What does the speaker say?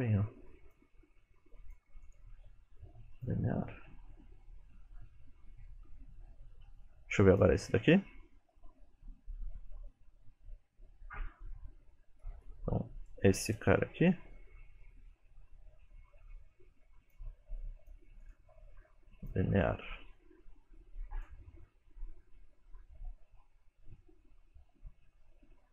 Rien. De deixa eu ver agora esse daqui. Então, esse cara aqui. Linear.